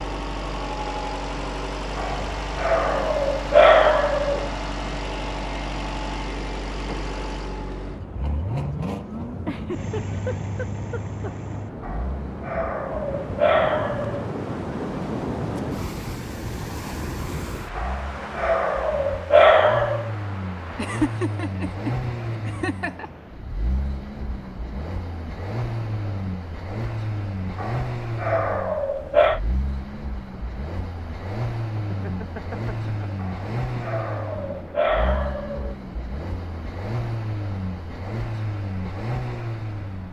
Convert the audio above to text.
(no speech)